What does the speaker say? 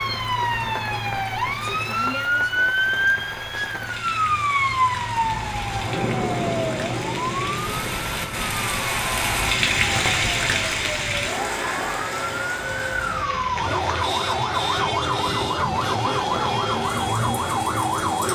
(no speech)